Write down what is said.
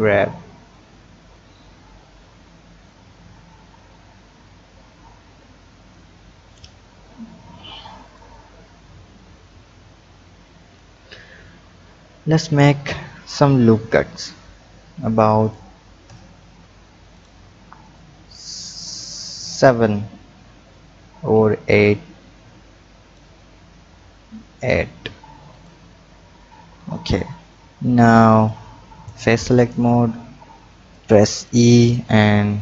grab let's make some loop cuts about 7 or 8 okay. Now face select mode, press E and